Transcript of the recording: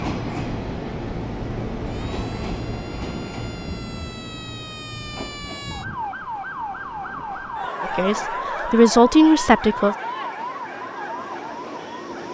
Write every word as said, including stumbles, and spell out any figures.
The resulting receptacle